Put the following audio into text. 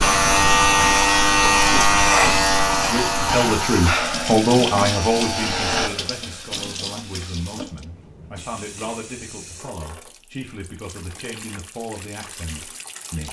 Tell the truth, although I have always been considered a better scholar of the language than most men, I found it rather difficult to follow, chiefly because of the change in the fall of the accent.